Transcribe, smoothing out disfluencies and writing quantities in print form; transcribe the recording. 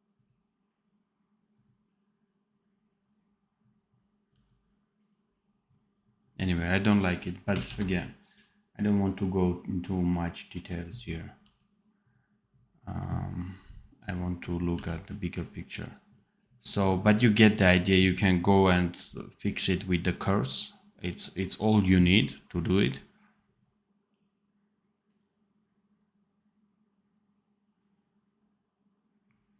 Anyway, I don't like it, but again, I don't want to go into much details here. I want to look at the bigger picture. So, but you get the idea. You can go and fix it with the curves. It's all you need to do it.